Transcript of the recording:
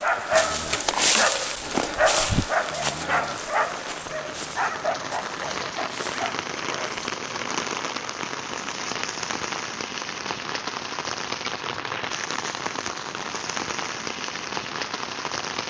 (no speech)